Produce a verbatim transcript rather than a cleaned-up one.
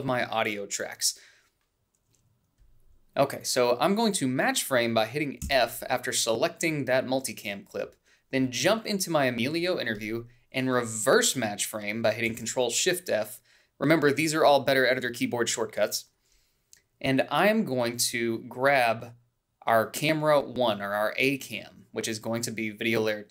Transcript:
my audio tracks. Okay, so I'm going to match frame by hitting F after selecting that multicam clip, then jump into my Emilio interview and reverse match frame by hitting Control Shift F. Remember, these are all Better Editor keyboard shortcuts. And I'm going to grab our camera one, or our A cam, which is going to be video layer